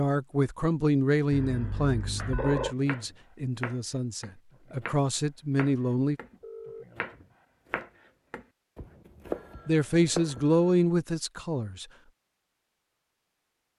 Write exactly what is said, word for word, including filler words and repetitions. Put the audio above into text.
Arc with crumbling railing and planks, the bridge leads into the sunset. Across it, many lonely, their faces glowing with its colors.